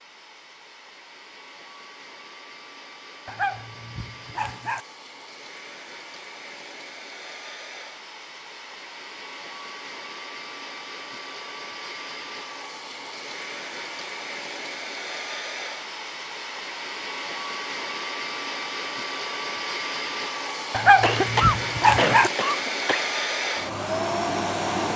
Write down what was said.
(no speech)